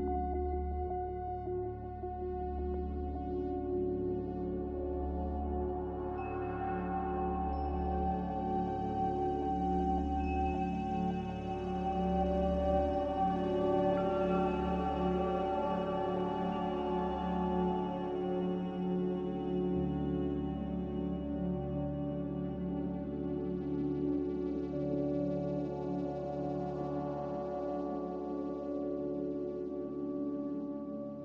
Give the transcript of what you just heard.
(no speech)